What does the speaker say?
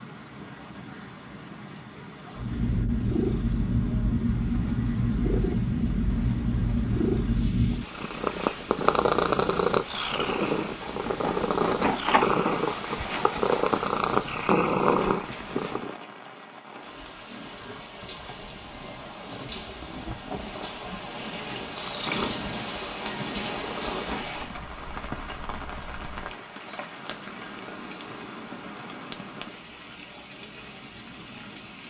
(no speech)